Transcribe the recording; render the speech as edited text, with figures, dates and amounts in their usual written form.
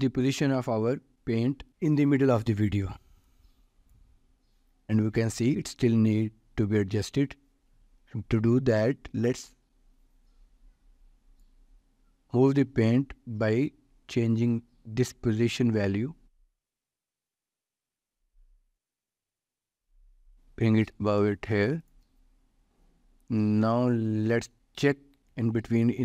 the position of our paint in the middle of the video. And we can see it still needs to be adjusted. To do that, let's move the paint by changing this position value. Bring it above it here. Now let's check in between